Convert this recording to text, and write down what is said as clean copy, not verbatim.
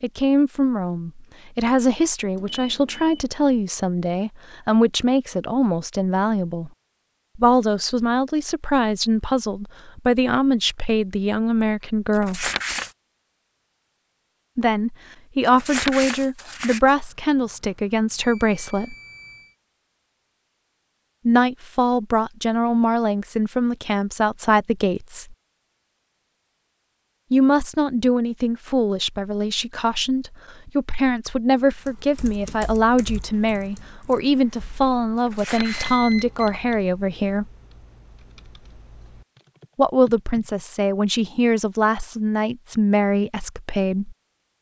It came from Rome. It has a history which I shall try to tell you some day, and which makes it almost invaluable." Baldos was mildly surprised and puzzled by the homage paid the young American girl. Then he offered to wager the brass candlestick against her bracelet. Nightfall brought General Marlanx in from the camps outside the gates. "You must not do anything foolish, Beverly," she cautioned. "Your parents would never forgive me if I allowed you to marry, or even to fall in love with any Tom, Dick, or Harry over here. What will the princess say when she hears of last night's merry escapade?"